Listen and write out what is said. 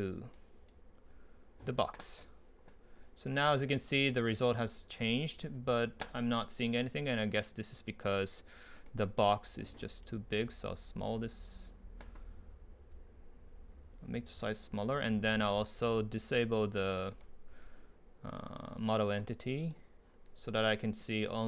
the box. So now, as you can see, the result has changed, but I'm not seeing anything, and I guess this is because the box is just too big. So I'll make the size smaller, and then I'll also disable the model entity so that I can see only